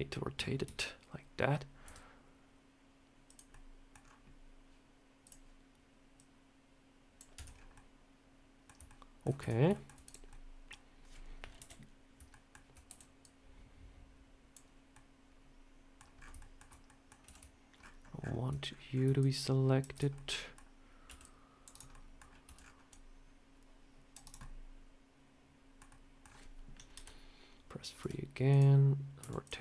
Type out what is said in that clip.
Need to rotate it like that. Okay. I want you to be selected. Press free again. Rotate.